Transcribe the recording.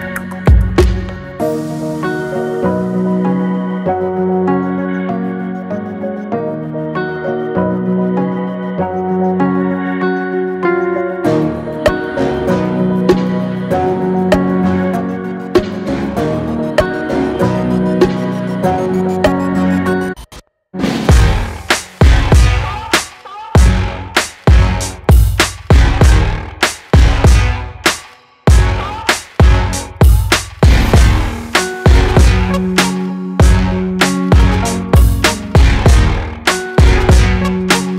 (no speech)